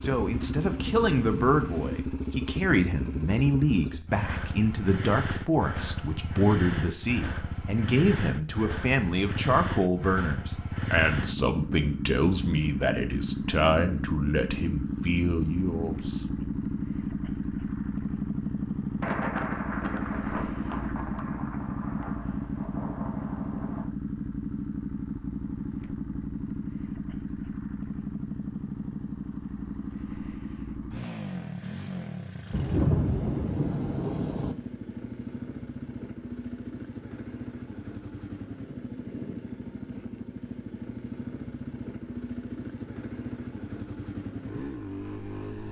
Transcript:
So instead of killing the bird boy, he carried him many leagues back into the dark forest which bordered the sea, and gave him to a family of charcoal burners. And something tells me that it is time to let him feel your